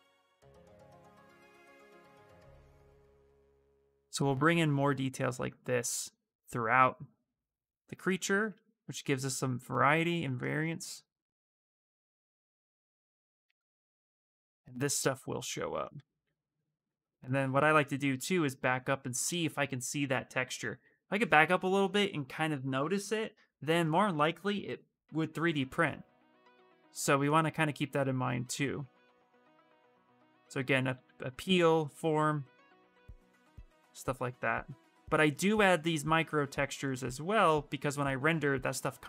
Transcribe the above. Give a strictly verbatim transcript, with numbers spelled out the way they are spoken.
So we'll bring in more details like this throughout the creature, which gives us some variety and variance. And this stuff will show up. And then what I like to do too is back up and see if I can see that texture. If I could back up a little bit and kind of notice it, then more than likely it would three D print. So we want to kind of keep that in mind too. So again, a, a peel, form, stuff like that. But I do add these micro textures as well, because when I render, that stuff